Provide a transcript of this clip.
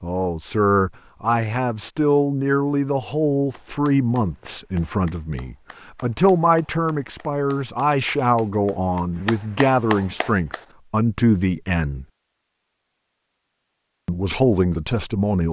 Oh, sir, I have still nearly the whole 3 months in front of me. Until my term expires, I shall go on with gathering strength unto the end. Was holding the testimonial